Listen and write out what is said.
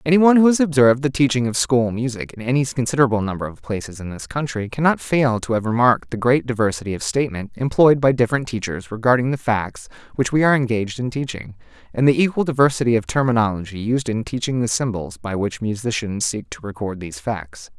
Anyone who has observed the teaching of school music in any considerable number of places in this country cannot fail to have remarked the great diversity of statement employed by different teachers regarding the facts which we are engaged in teaching, and the equal diversity of terminology used in teaching the symbols by which musicians seek to record these facts.